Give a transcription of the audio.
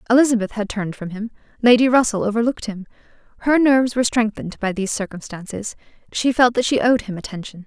Elizabeth had turned from him. Lady Russell overlooked him. Her nerves were strengthened by these circumstances. She felt that she owed him attention.